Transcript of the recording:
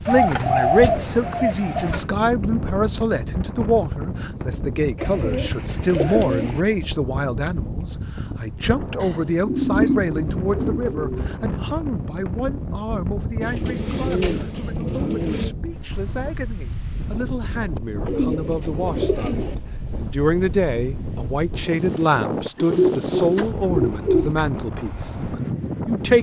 flinging my red silk visite and sky-blue parasolette into the water, lest the gay colours should still more enrage the wild animals, I jumped over the outside railing towards the river, and hung by one arm over the angry Clark during a moment of speechless agony. A little hand mirror hung above the washstand, and during the day a white-shaded lamp stood as the sole ornament of the mantelpiece. "You take